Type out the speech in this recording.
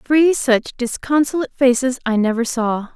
Free such disconsolate faces I never saw.